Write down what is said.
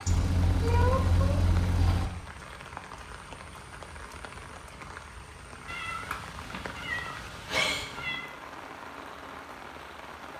(no speech)